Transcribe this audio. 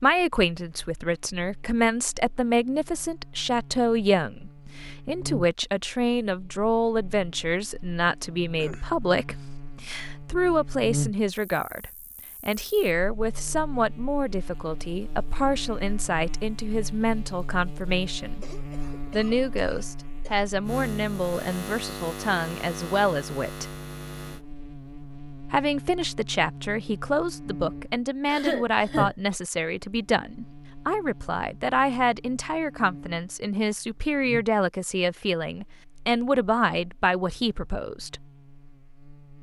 My acquaintance with Ritzner commenced at the magnificent Chateau Yonge, into which a train of droll adventures, not to be made public, threw a place in his regard, and here, with somewhat more difficulty, a partial insight into his mental conformation. The new ghost has a more nimble and versatile tongue as well as wit. Having finished the chapter, he closed the book and demanded what I thought necessary to be done. I replied that I had entire confidence in his superior delicacy of feeling, and would abide by what he proposed.